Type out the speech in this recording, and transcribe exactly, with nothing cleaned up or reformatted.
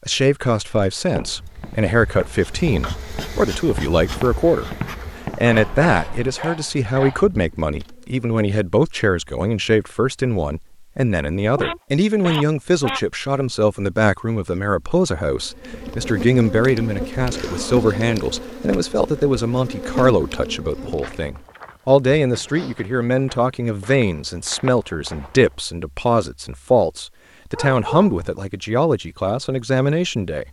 A shave cost five cents, and a haircut fifteen, or the two of you liked for a quarter. And at that, it is hard to see how he could make money, even when he had both chairs going and shaved first in one and then in the other. And even when young Fizzlechip shot himself in the back room of the Mariposa House, Mister Gingham buried him in a casket with silver handles, and it was felt that there was a Monte Carlo touch about the whole thing. All day in the street you could hear men talking of veins and smelters and dips and deposits and faults. The town hummed with it like a geology class on examination day.